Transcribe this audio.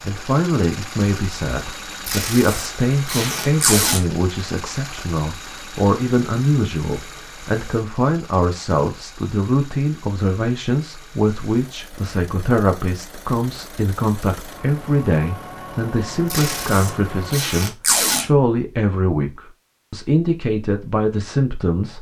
And finally, it may be said that we abstain from everything which is exceptional or even unusual, and confine ourselves to the routine observations with which the psychotherapist comes in contact every day and the simplest country physician surely every week. As indicated by the symptoms